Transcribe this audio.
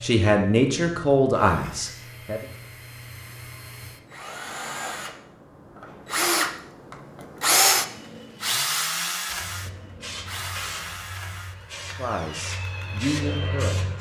She had nature-cold eyes. Eyes.